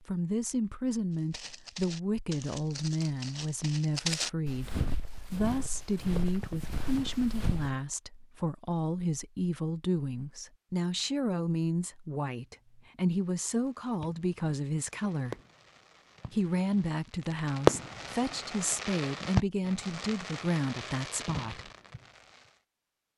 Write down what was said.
From this imprisonment, the wicked old man was never freed. Thus did he meet with punishment at last for all his evil doings. Now Shiro means white, and he was so called because of his color. He ran back to the house, fetched his spade, and began to dig the ground at that spot.